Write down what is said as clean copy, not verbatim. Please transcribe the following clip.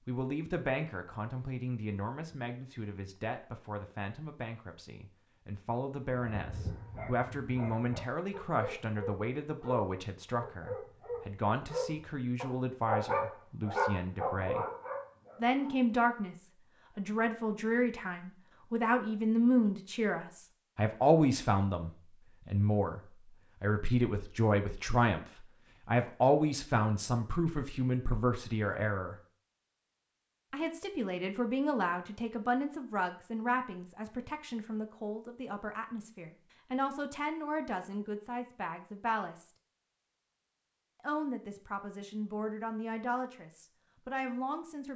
We will leave the banker contemplating the enormous magnitude of his debt before the phantom of bankruptcy, and follow the Baroness, who, after being momentarily crushed under the weight of the blow which had struck her, had gone to seek her usual adviser, Lucienne Debray. Then came darkness, a dreadful dreary time, without even the moon to cheer us. I have always found them, and more. I repeat it with joy, with triumph. I have always found some proof of human perversity or error. I had stipulated for being allowed to take abundance of rugs and wrappings as protection from the cold of the upper atmosphere, and also 10 or a dozen good-sized bags of ballast. I own that this proposition bordered on the idolatrous, but I have long since